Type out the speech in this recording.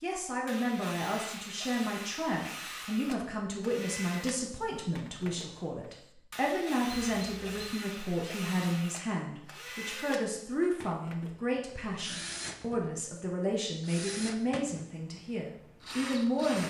Yes, I remember I asked you to share my triumph, and you have come to witness my disappointment, we shall call it. Evan now presented the written report he had in his hand, which Fergus threw from him with great passion. The forwardness of the relation made it an amazing thing to hear. Even more amazing